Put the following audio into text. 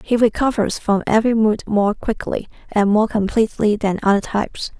He recovers from every mood more quickly and more completely than other types.